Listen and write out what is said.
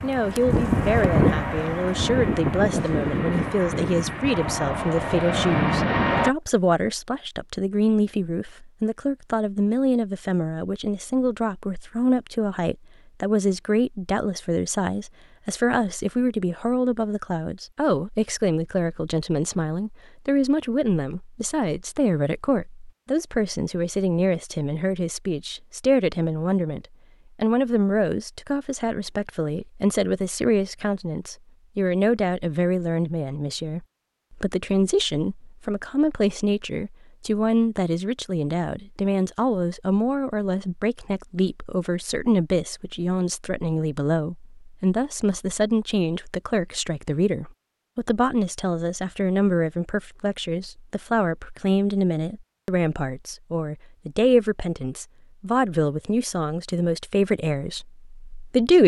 No, he will be very unhappy and will assuredly bless the moment when he feels that he has freed himself from the fatal shoes. Drops of water splashed up to the green leafy roof, and the clerk thought of the million of ephemera which in a single drop were thrown up to a height that was as great, doubtless for their size, as for us if we were to be hurled above the clouds. "Oh," exclaimed the clerical gentleman, smiling, "there is much wit in them. Besides, they are read at court." Those persons who were sitting nearest him and heard his speech stared at him in wonderment, and one of them rose, took off his hat respectfully, and said with a serious countenance, "You are no doubt a very learned man, monsieur. But the transition from a commonplace nature to one that is richly endowed demands always a more or less breakneck leap over certain abyss which yawns threateningly below, and thus must the sudden change with the clerk strike the reader. What the botanist tells us after a number of imperfect lectures, the flower proclaimed in a minute, the ramparts, or the day of repentance, vaudeville with new songs to the most favorite airs. The Dewey